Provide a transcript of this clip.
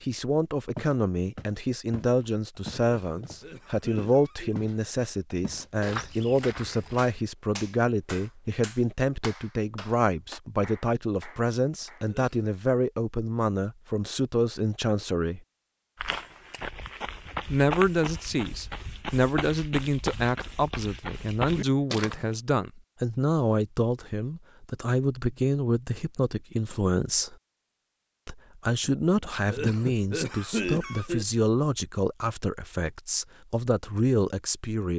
His want of economy and his indulgence to servants had involved him in necessities, and, in order to supply his prodigality, he had been tempted to take bribes, by the title of presents, and that in a very open manner, from suitors in chancery. Never does it cease, never does it begin to act oppositely and undo what it has done. And now I told him that I would begin with the hypnotic influence. I should not have the means to stop the physiological after effects of that real experience.